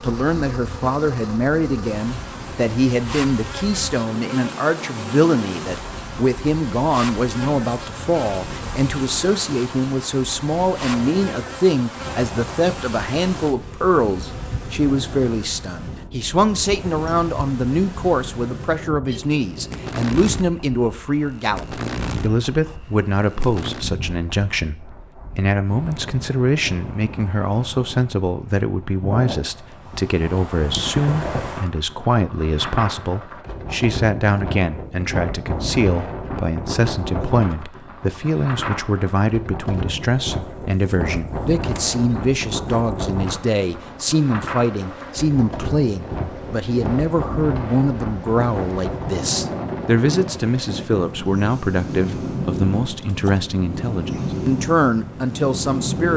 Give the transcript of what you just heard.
to learn that her father had married again, that he had been the keystone in an arch of villainy that, with him gone, was now about to fall, and to associate him with so small and mean a thing as the theft of a handful of pearls, she was fairly stunned. He swung Satan around on the new course with the pressure of his knees, and loosened him into a freer gallop. Elizabeth would not oppose such an injunction, and at a moment's consideration making her also sensible that it would be wisest to get it over as soon and as quietly as possible, she sat down again and tried to conceal, by incessant employment, the feelings which were divided between distress and aversion. Vic had seen vicious dogs in his day, seen them fighting, seen them playing, but he had never heard one of them growl like this. Their visits to Mrs. Phillips were now productive of the most interesting intelligence. In turn, until some spirit